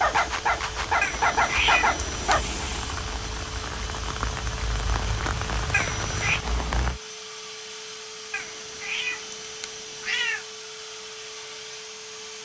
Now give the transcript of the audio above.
(no speech)